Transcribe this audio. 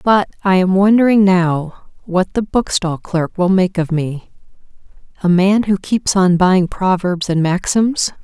But I am wondering now what the bookstall clerk will make of me. A man who keeps on buying proverbs and maxims?